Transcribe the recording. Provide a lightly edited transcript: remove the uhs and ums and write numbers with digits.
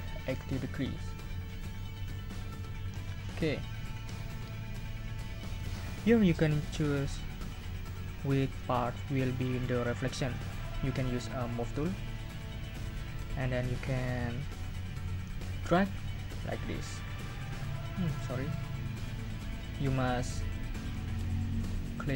active decrease. Okay, here you can choose which part will be the reflection. You can use a move tool, and then you can drag like this. You must